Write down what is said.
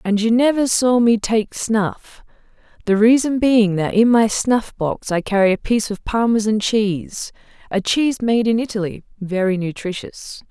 and you never saw me take snuff. The reason being that in my snuff box I carry a piece of Parmesan cheese, a cheese made in Italy, very nutritious.